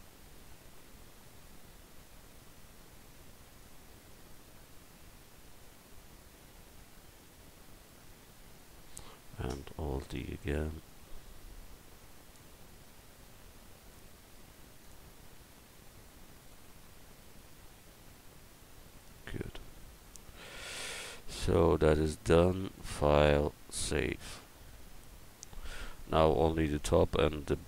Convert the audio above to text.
And Alt D again. Good. So that is done. File, save. Now only the top and the